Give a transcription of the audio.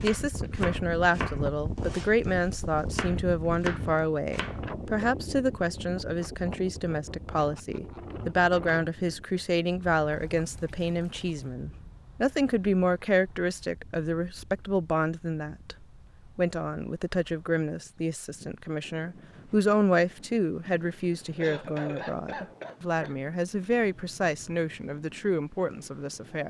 The assistant commissioner laughed a little, but the great man's thoughts seemed to have wandered far away, perhaps to the questions of his country's domestic policy, the battleground of his crusading valor against the Panem cheesemen. Nothing could be more characteristic of the respectable bond than that, went on, with a touch of grimness, the assistant commissioner, whose own wife, too, had refused to hear of going abroad. Vladimir has a very precise notion of the true importance of this affair.